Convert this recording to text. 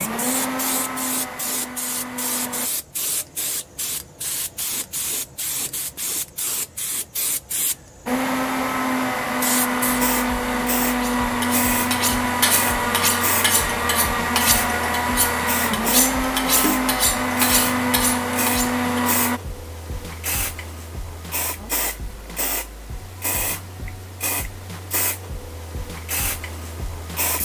(no speech)